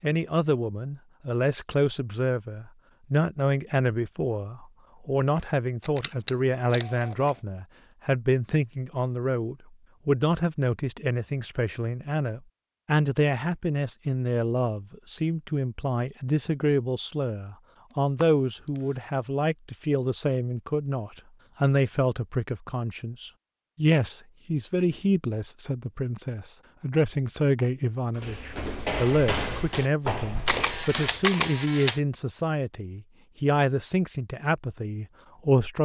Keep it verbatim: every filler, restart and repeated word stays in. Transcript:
Any other woman, a less close observer, not knowing Anna before, or not having thought as Darya Alexandrovna had been thinking on the road, would not have noticed anything special in Anna, and their happiness in their love seemed to imply a disagreeable slur on those who would have liked to feel the same and could not, and they felt a prick of conscience. "Yes, he's very heedless," said the princess, addressing Sergey Ivanovitch. "Alert, quick in everything, but as soon as he is in society he either sinks into apathy or struggles